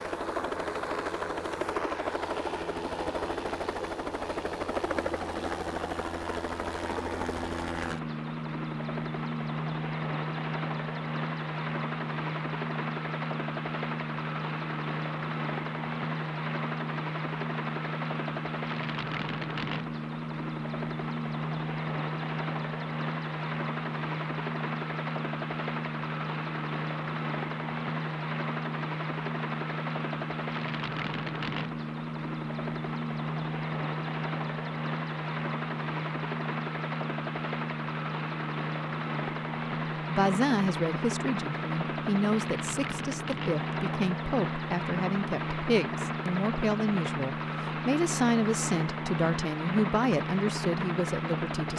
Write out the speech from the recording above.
Bazin has read history, gentlemen. He knows that Sixtus V became pope after having kept pigs, and more pale than usual, made a sign of assent to D'Artagnan, who by it understood he was at liberty to